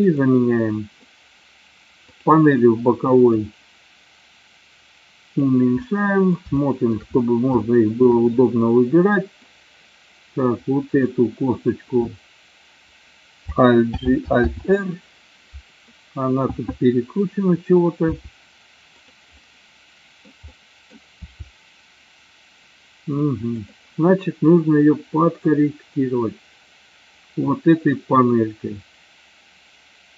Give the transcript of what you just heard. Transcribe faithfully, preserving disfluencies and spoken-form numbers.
и заменяем панелью боковой. Уменьшаем, смотрим, чтобы можно их было удобно выбирать. Так, вот эту косточку Alt-G, Alt-R. Она тут перекручена чего-то. Угу. Значит, нужно ее подкорректировать вот этой панелькой.